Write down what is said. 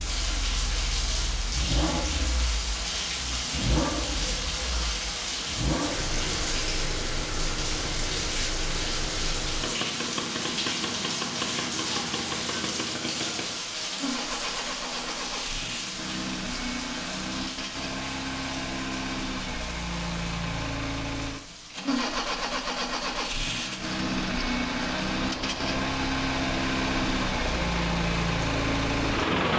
(no speech)